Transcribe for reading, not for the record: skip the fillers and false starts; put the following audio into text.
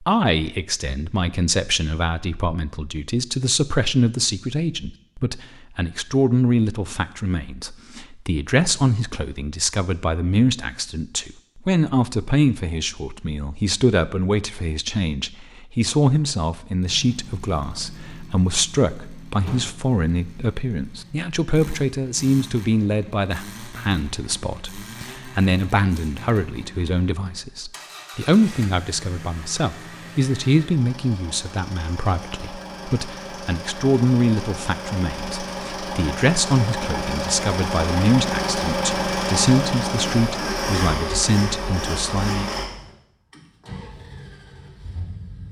I extend my conception of our departmental duties to the suppression of the secret agent, but an extraordinary little fact remains. The address on his clothing discovered by the merest accident too. When, after paying for his short meal, he stood up and waited for his change, he saw himself in the sheet of glass and was struck by his foreign appearance. The actual perpetrator seems to have been led by the hand to the spot, and then abandoned hurriedly to his own devices. The only thing I've discovered by myself is that he has been making use of that man privately, but an extraordinary little fact remains. The address on his clothing discovered by the merest accident, descent into the street, was like a descent into a slimy